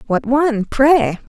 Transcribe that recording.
What one, pray?